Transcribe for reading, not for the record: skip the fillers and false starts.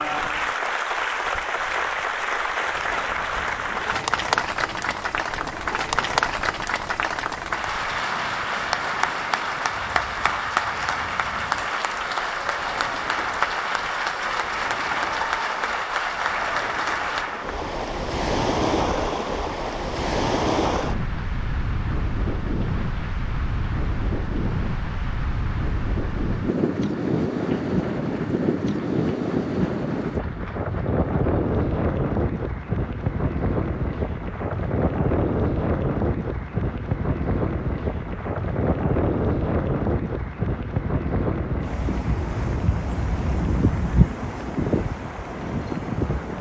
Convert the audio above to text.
(no speech)